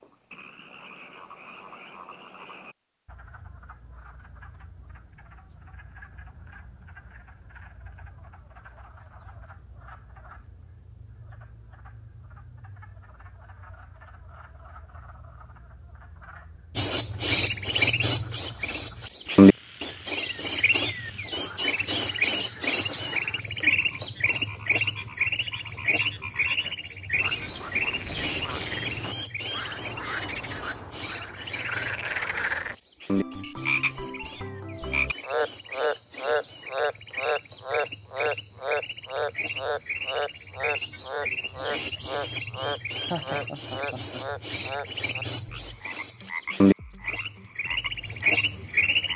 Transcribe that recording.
(no speech)